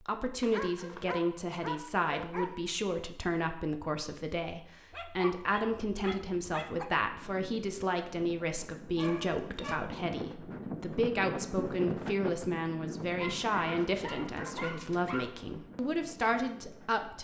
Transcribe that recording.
Opportunities of getting to Hetty's side would be sure to turn up in the course of the day, and Adam contented himself with that, for he disliked any risk of being joked about Hetty. The big, outspoken, fearless man was very shy and diffident as to his love-making. He would have started up